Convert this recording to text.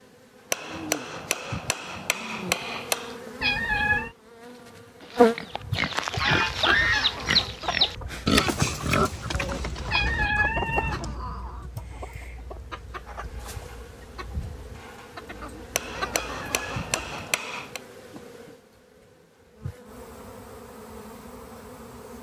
(no speech)